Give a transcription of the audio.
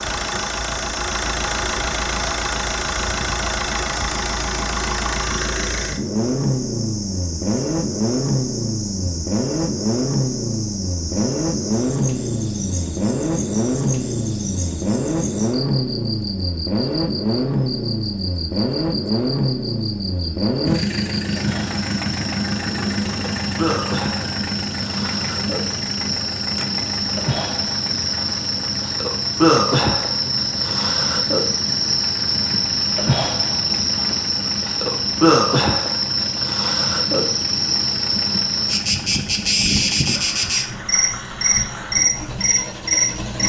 (no speech)